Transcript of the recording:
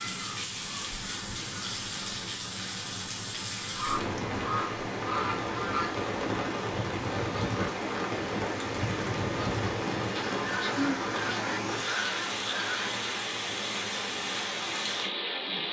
(no speech)